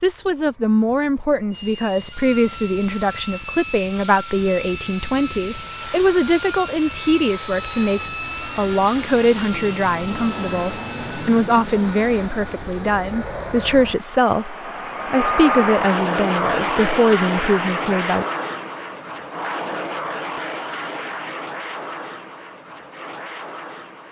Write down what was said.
This was of the more importance because, previous to the introduction of clipping about the year 1820, it was a difficult and tedious work to make a long-coated hunter dry and comfortable, and was often very imperfectly done. The church itself, I speak of it as it then was, before the improvements made by